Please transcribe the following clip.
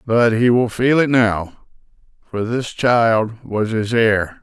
But he will feel it now, for this child was his heir.